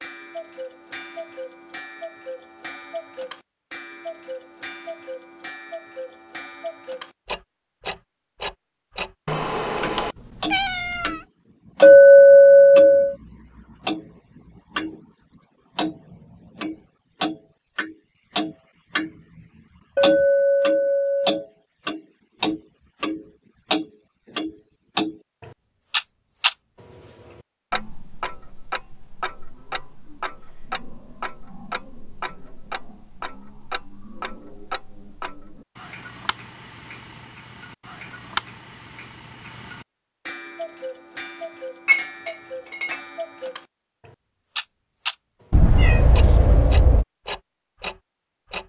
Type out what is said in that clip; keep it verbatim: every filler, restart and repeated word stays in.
(no speech)